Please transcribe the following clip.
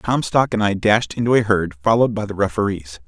Comstock and I dashed into a herd, followed by the referees.